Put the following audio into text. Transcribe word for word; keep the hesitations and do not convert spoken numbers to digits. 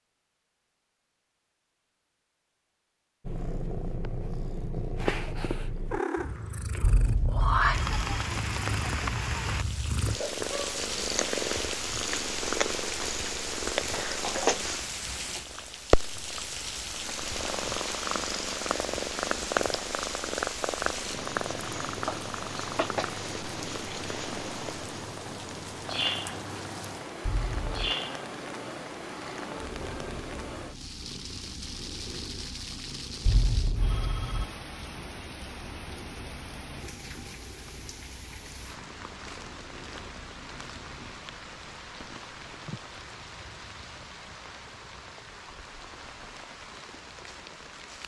(no speech)